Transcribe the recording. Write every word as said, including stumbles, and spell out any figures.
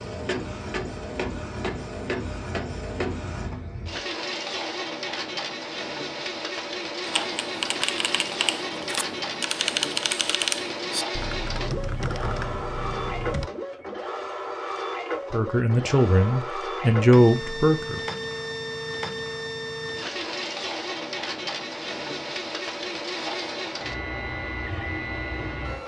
Burger and the children enjoyed Burger.